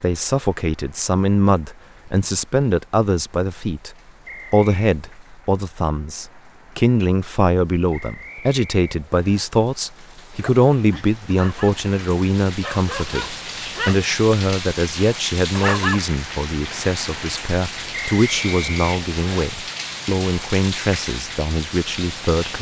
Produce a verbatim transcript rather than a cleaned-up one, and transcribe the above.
They suffocated some in mud and suspended others by the feet, or the head, or the thumbs, kindling fire below them. Agitated by these thoughts, he could only bid the unfortunate Rowena be comforted, and assure her that as yet she had no reason for the excess of despair to which he was now giving way. Low and quaint tresses down his richly furred